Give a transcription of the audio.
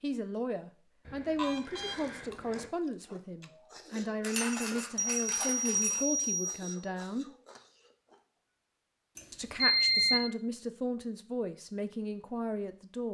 He's a lawyer, and they were in pretty constant correspondence with him. And I remember Mr. Hale told me he thought he would come down to catch the sound of Mr. Thornton's voice making inquiry at the door.